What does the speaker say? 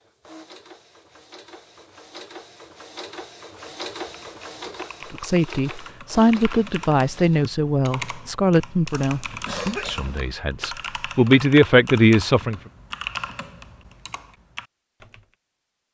Safety, signed with the device they know so well, Scarlett Pimpernel. Some days hence will be to the effect that he is suffering from